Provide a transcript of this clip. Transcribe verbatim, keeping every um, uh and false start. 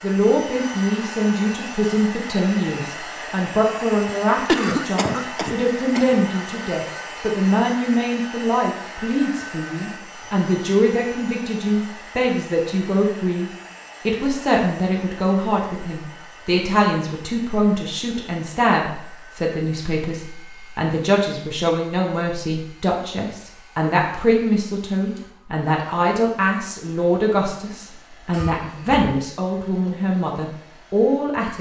The law bids me send you to prison for ten years, and but for a miraculous chance should have condemned you to death. But the man you maimed for life pleads for you, and the jury that convicted you begs that you go free." It was certain that it would go hard with him. The Italians were too prone to shoot and stab, said the newspapers, and the judges were showing no mercy. Duchess, and that prig Mistletoe, and that idle ass Lord Augustus, and that venomous old woman her mother, all at